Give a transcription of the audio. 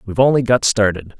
We've only got started.